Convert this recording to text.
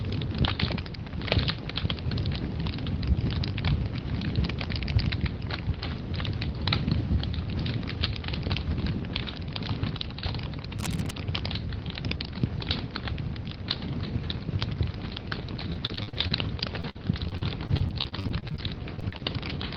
(no speech)